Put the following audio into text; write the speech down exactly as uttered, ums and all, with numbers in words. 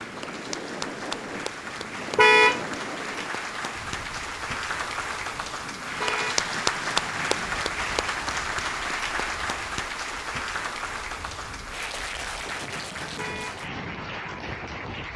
(no speech)